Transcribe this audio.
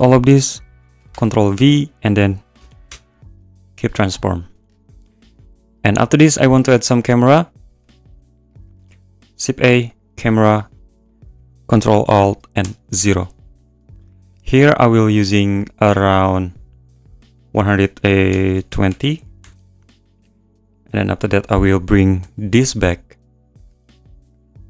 all of this, Control V, and then keep transform. And after this, I want to add some camera. Shift A, camera, Control Alt and 0. Here I will using around 120. And then after that, I will bring this back